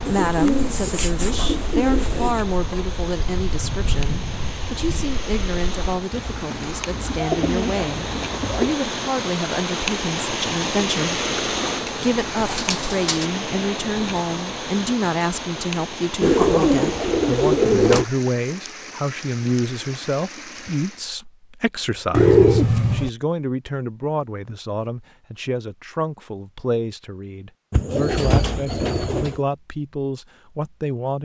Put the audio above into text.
"Madam," said the dervish, "they are far more beautiful than any description, but you seem ignorant of all the difficulties that stand in your way, or you would hardly have undertaken such an adventure. Give it up, I pray you, and return home, and do not ask me to help you to avoid death." I want you to know her ways, how she amuses herself, eats, exercises. She's going to return to Broadway this autumn, and she has a trunk full of plays to read. Commercial aspects of the polyglot peoples, what they want